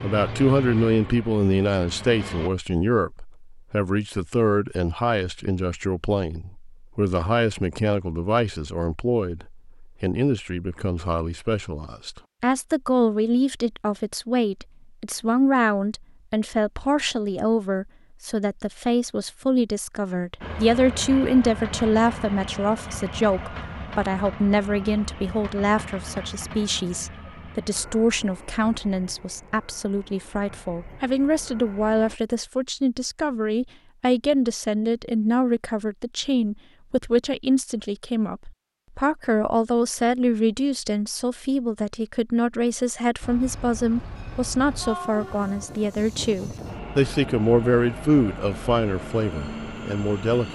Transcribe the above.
About 200 million people in the United States and Western Europe have reached the third and highest industrial plane, where the highest mechanical devices are employed and industry becomes highly specialized. As the gull relieved it of its weight, it swung round and fell partially over so that the face was fully discovered. The other two endeavored to laugh the matter off as a joke, but I hope never again to behold laughter of such a species. The distortion of countenance was absolutely frightful. Having rested a while after this fortunate discovery, I again descended and now recovered the chain, with which I instantly came up. Parker, although sadly reduced and so feeble that he could not raise his head from his bosom, was not so far gone as the other two. They seek a more varied food of finer flavor and more delicate